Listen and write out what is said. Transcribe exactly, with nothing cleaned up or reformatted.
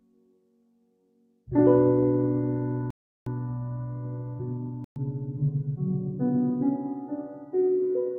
(no speech)